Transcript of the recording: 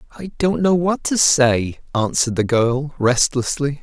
"I don't know what to say," answered the girl restlessly.